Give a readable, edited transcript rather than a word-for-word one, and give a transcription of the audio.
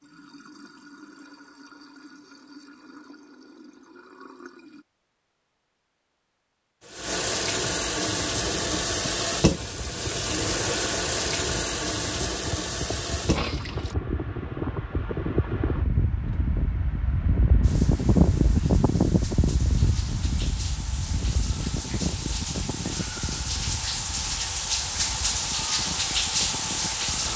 (no speech)